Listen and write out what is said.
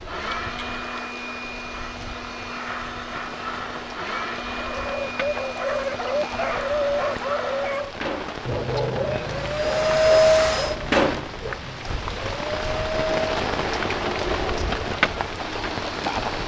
(no speech)